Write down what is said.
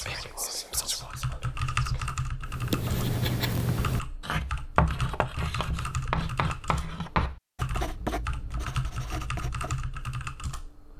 (no speech)